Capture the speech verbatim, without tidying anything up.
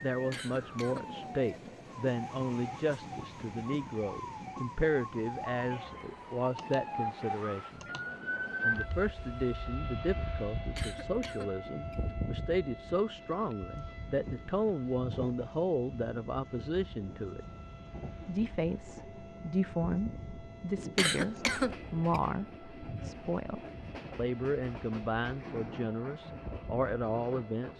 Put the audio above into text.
There was much more at stake than only justice to the Negro, imperative as was that consideration. In the first edition, the difficulties of socialism were stated so strongly that the tone was on the whole that of opposition to it. Deface, deform, disfigure, mar, spoil. Labor and combine for generous, or at all events